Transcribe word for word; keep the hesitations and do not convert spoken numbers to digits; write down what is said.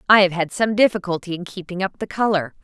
I have had some difficulty in keeping up the color.